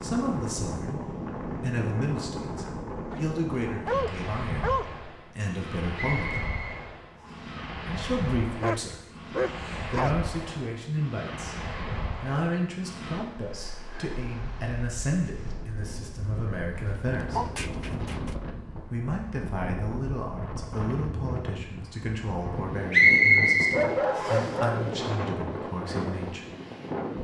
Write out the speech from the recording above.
Some of the silver and of the middle states yield a greater quantity of iron and of better quality. I shall briefly observe that our situation invites, and our interests prompt us to aim at an ascendant in the system of American affairs. We might defy the little arts of the little politicians to control or vary the irresistible and unchangeable course of nature.